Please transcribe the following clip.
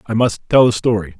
I must tell a story.